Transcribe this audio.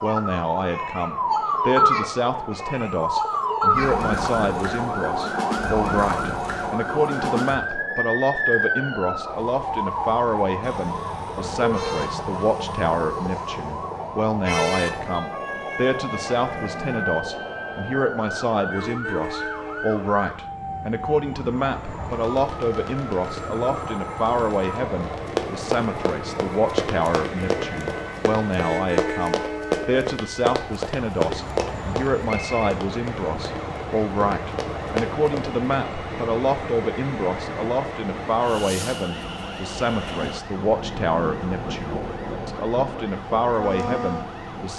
Well now I had come. There to the south was Tenedos, and here at my side was Imbros, all right, and according to the map, but aloft over Imbros, aloft in a faraway heaven, was Samothrace, the watchtower of Neptune. Well now I had come. There to the south was Tenedos, and here at my side was Imbros, all right, and according to the map, but aloft over Imbros, aloft in a faraway heaven, was Samothrace, the watchtower of Neptune. Well now I had come. There to the south was Tenedos, and here at my side was Imbros, all right, and according to the map, but aloft over Imbros, aloft in a faraway heaven, was Samothrace, the watchtower of Neptune. Aloft in a faraway heaven